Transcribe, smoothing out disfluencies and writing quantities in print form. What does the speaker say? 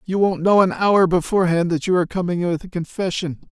You won't know an hour beforehand that you are coming with a confession.